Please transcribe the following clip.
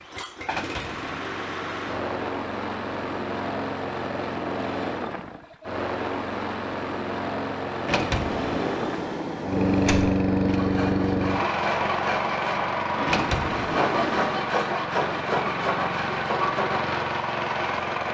(no speech)